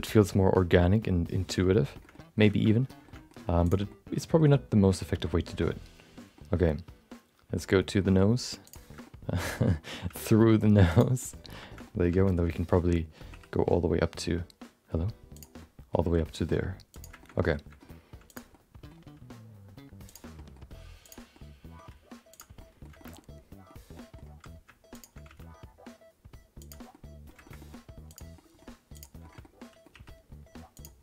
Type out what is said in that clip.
It feels more organic and intuitive, maybe even, but it's probably not the most effective way to do it. Okay, let's go to the nose, through the nose. There you go, and then we can probably go all the way up to, hello? All the way up to there. Okay.